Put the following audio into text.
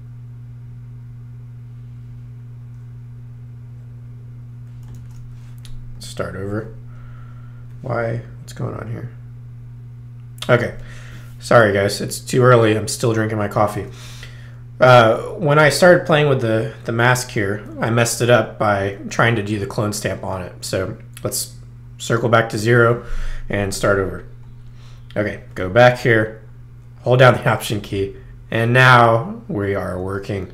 Start over. Why? What's going on here? Okay. Sorry guys, it's too early. I'm still drinking my coffee. When I started playing with the mask here, I messed it up by trying to do the clone stamp on it. So let's circle back to 0 and start over. Okay, go back here, hold down the Option key, and now we are working.